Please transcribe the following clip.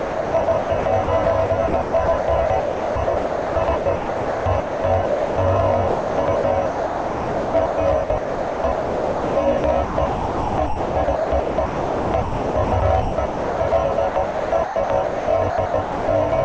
(no speech)